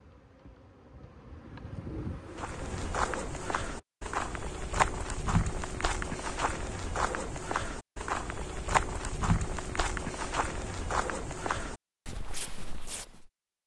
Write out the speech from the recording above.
(no speech)